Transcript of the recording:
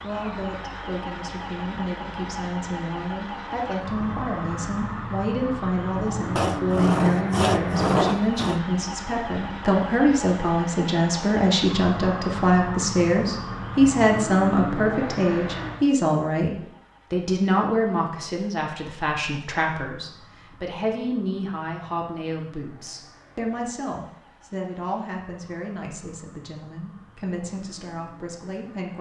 Why let forgiveness repeating, unable to keep silence any longer? I'd like to inquire, Mason, why you didn't find all this out before Mary's letters when she mentioned Mrs. Pepper. Don't hurry so, Polly, said Jasper, as she jumped up to fly up the stairs. He's had some of perfect age. He's all right. They did not wear moccasins after the fashion of trappers, but heavy, knee-high, hobnailed boots. They're myself, so that it all happens very nicely, said the gentleman, commencing to start off briskly and